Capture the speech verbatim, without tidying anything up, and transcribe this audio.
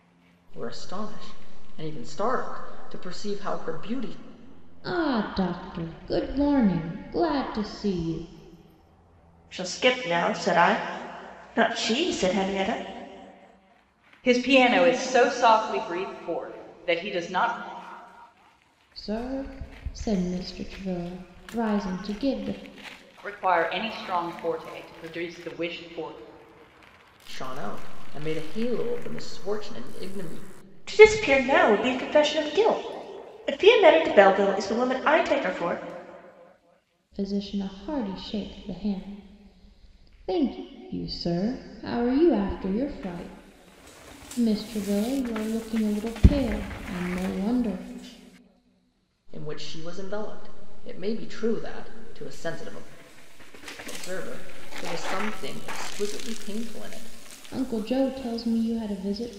were astonished, and even startled, to perceive how her beauty... Ah, Doctor, good morning. Glad to see you. She'll skip now, said I. Not she, said Henrietta. His piano is so softly breathed forth that he does not... Sir, said Mister Travilla, rising to give the... require any strong forte to produce the wished for... shone out, and made a halo of the misfortune and ignominy. To disappear now would be a confession of guilt. If Fiametta de Belleville is the woman I take her for... Physician a hearty shake of the hand. Thank you, sir. How are you after your fright? Miss Travilla, you are looking a little pale, and no wonder. In which she was enveloped. It may be true that, to a sensitive observer, there was something exquisitely painful in it. Uncle Joe tells me you had a visit